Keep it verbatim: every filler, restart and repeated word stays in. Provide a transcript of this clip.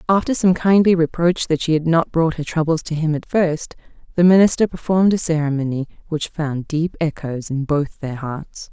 After some kindly reproach that she had not brought her troubles to him at first, the minister performed a ceremony which found deep echoes in both their hearts.